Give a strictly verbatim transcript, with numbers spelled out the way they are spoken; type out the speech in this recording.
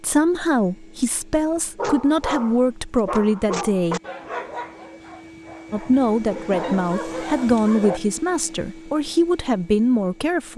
Somehow, his spells could not have worked properly that day. Not know that Redmouth had gone with his master, or he would have been more careful.